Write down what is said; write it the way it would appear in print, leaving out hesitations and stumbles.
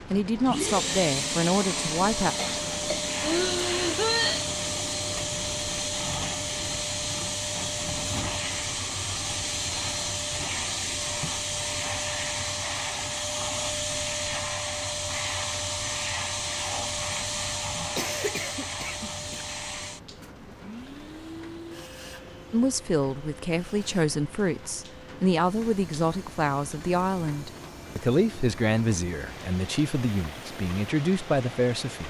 And he did not stop there, for in order to wipe out... was filled with carefully chosen fruits, and the other with exotic flowers of the island. The Caliph, his Grand Vizier, and the chief of the eunuchs being introduced by the fair Sophia,